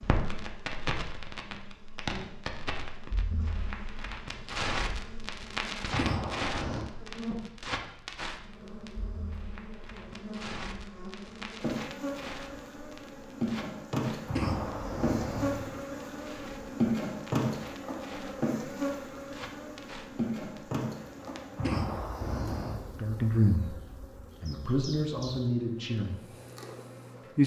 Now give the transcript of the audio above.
Dark and green, and the prisoners often needed cheering. You